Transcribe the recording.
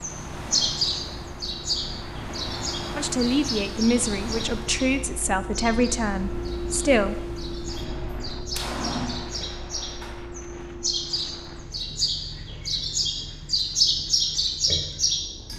Much to alleviate the misery which obtrudes itself at every turn. Still,